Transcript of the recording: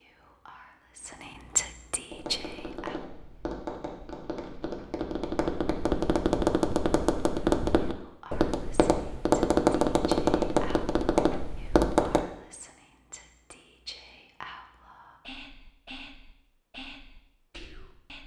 You are listening to DJ